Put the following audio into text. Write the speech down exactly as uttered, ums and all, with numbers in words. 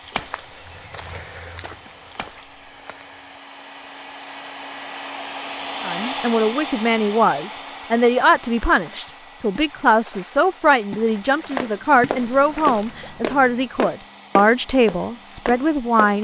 And what a wicked man he was, and that he ought to be punished, till Big Klaus was so frightened that he jumped into the cart and drove home as hard as he could. A large table, spread with wine